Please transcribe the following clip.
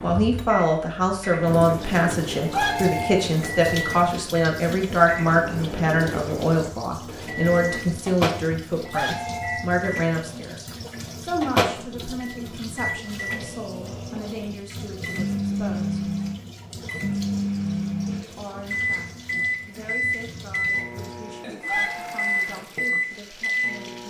While he followed, the house servant along the passage and through the kitchen, stepping cautiously on every dark mark and pattern of the oilcloth in order to conceal his dirty footprints. Margaret ran upstairs. So much for the primitive conceptions of the soul and the dangers to which it is exposed. Are, in fact, very safeguarded for the future of the doctrine of the detection of